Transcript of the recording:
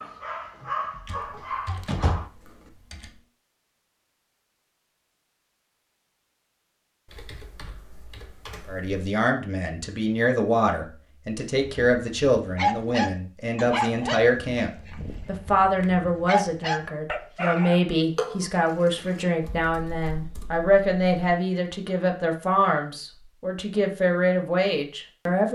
Party of the armed men to be near the water, and to take care of the children and the women, and of the entire camp. The father never was a drunkard, though maybe he's got worse for drink now and then. I reckon they'd have either to give up their farms, or to give fair rate of wage, or